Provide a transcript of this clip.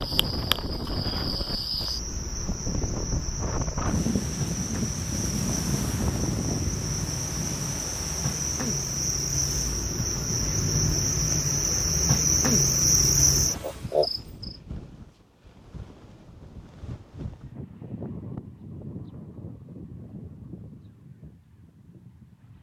(no speech)